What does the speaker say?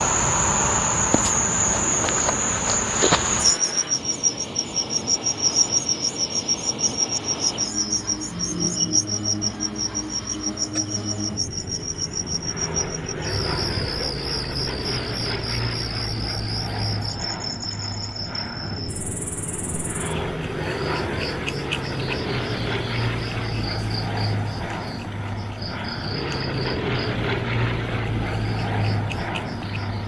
(no speech)